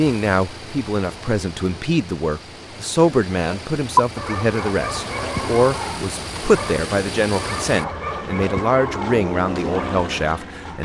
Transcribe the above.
Seeing now people enough present to impede the work, the sobered man put himself at the head of the rest, or was put there by the general consent, and made a large ring round the old hell shaft,